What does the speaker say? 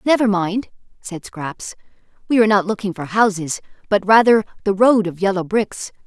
"Never mind," said Scraps. "We are not looking for houses, but rather the road of yellow bricks.